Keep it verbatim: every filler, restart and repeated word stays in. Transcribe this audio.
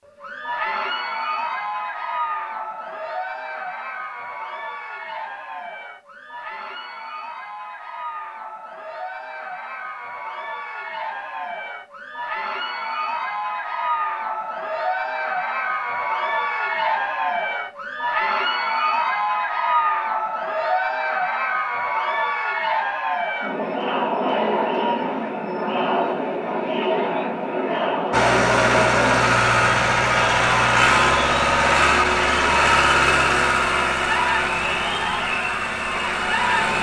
(no speech)